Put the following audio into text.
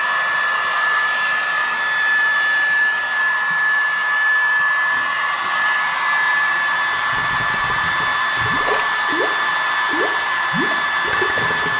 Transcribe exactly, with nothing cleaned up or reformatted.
(no speech)